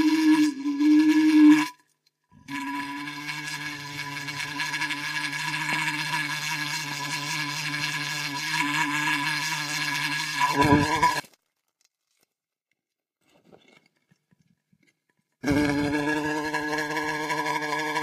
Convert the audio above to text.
(no speech)